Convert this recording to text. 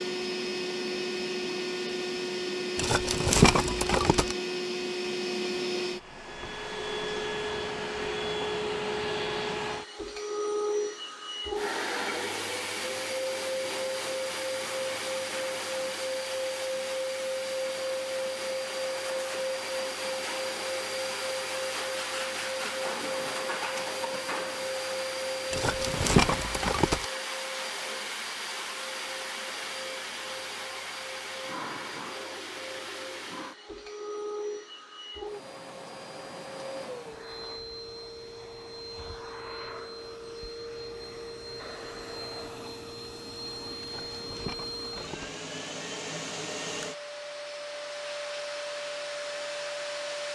(no speech)